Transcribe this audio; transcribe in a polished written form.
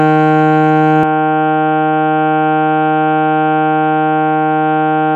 (no speech)